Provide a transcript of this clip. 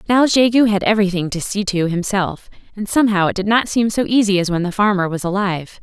Now Jegu had everything to see to himself, and somehow it did not seem so easy as when the farmer was alive.